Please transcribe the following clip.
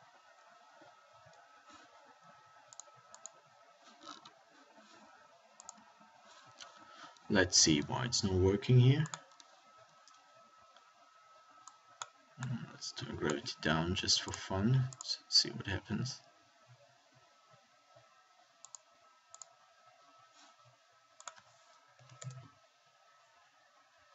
Let's see why it's not working here. Let's turn gravity down just for fun. Let's see what happens.